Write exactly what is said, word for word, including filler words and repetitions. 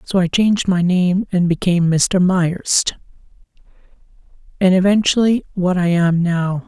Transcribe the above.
So I changed my name and became Mister Myers. And eventually, what I am now